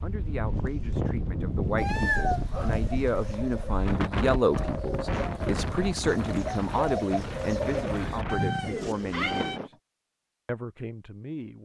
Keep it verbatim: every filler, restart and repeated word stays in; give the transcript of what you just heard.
Under the outrageous treatment of the white people, an idea of unifying the yellow peoples is pretty certain to become audibly and visibly operative before many years. Never came to me.